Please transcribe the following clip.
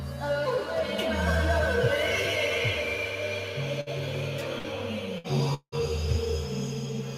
(no speech)